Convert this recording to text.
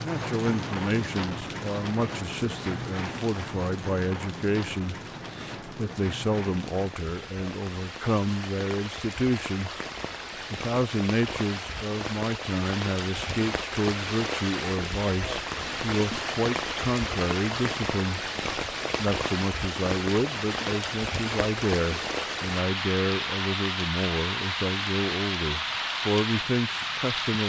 Natural inclinations are much assisted and fortified by education, but they seldom alter and overcome their institution. 1,000 natures of my time have escaped towards virtue or vice through a quite contrary discipline. Not so much as I would, but as much as I dare, and I dare a little the more as I grow older. For methinks custom